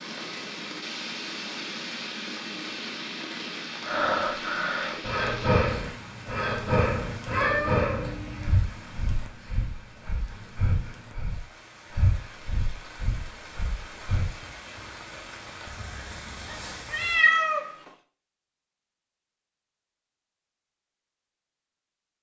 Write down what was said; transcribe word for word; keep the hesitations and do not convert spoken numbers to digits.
(no speech)